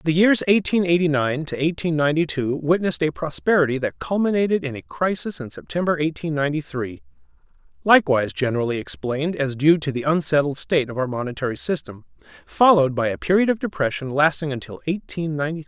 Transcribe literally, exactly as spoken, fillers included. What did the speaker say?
The years eighteen eighty-nine to eighteen ninety-two witnessed a prosperity that culminated in a crisis in September eighteen ninety-three, likewise generally explained as due to the unsettled state of our monetary system, followed by a period of depression lasting until eighteen ninety-three.